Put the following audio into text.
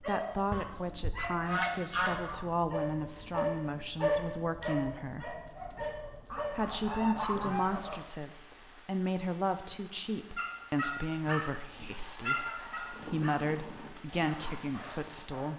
That thought, at which at times gives trouble to all women of strong emotions, was working in her. Had she been too demonstrative and made her love too cheap? Against being over hasty, he muttered, again kicking the footstool.